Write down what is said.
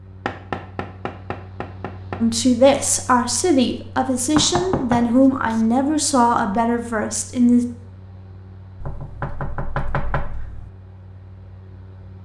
To this, our city, a physician than whom I never saw a better versed in the